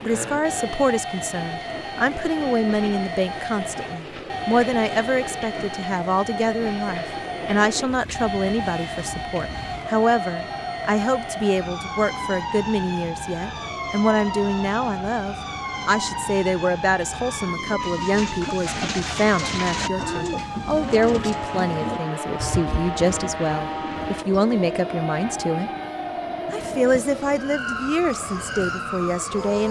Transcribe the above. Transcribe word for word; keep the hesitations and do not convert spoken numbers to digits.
But as far as support is concerned, I'm putting away money in the bank constantly, more than I ever expected to have altogether in life, and I shall not trouble anybody for support. However, I hope to be able to work for a good many years yet, and what I'm doing now I love. I should say they were about as wholesome a couple of young people as could be found to match your two. Oh, there will be plenty of things that will suit you just as well, if you only make up your minds to it. I feel as if I'd lived years since day before yesterday, and